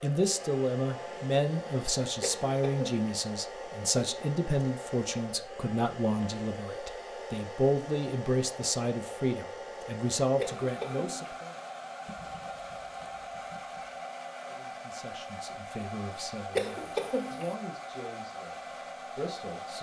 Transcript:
In this dilemma, men of such aspiring geniuses and such independent fortunes could not long deliberate. They boldly embraced the side of freedom and resolved to grant no concessions in favor of civil liberty. As long as James Bristol